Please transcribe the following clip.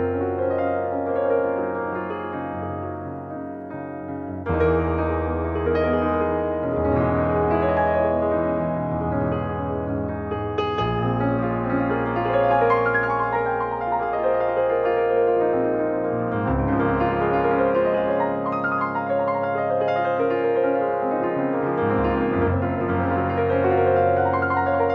(no speech)